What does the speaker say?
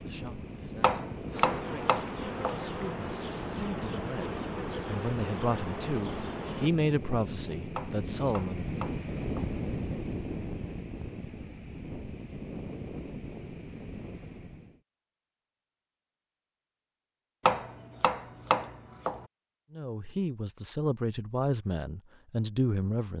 The shock of the censer was so great that the scruples flew to their head, and when they had brought him to, he made a prophecy that Solomon know he was the celebrated wise man, and do him reverence.